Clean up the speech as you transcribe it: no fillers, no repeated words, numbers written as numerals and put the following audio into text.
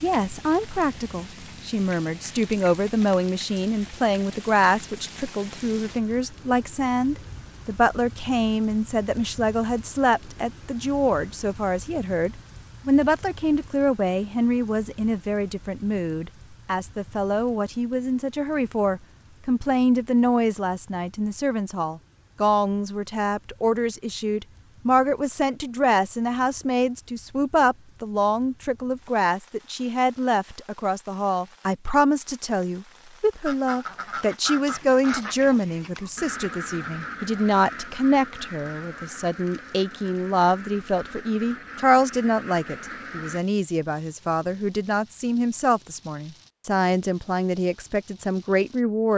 "Yes, I'm practical," she murmured, stooping over the mowing machine and playing with the grass which trickled through her fingers like sand. The butler came and said that Miss Schlegel had slept at the "George," so far as he had heard. When the butler came to clear away Henry was in a very different mood. Asked the fellow what he was in such a hurry for. Complained of the noise last night in the servants' hall. Gongs were tapped, orders issued. Margaret was sent to dress and the housemaids to sweep up the long trickle of grass that she had left across the hall. "I promised to tell you, with her love, that she was going to Germany with her sister this evening." He did not connect her with the sudden aching love that he felt for Evie. Charles did not like it. He was uneasy about his father, who did not seem himself this morning. Signs implying that he expected some great reward